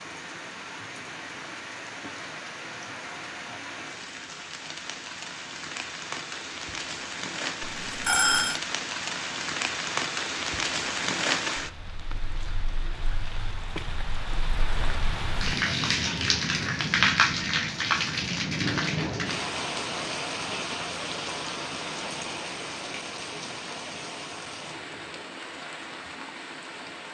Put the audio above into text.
(no speech)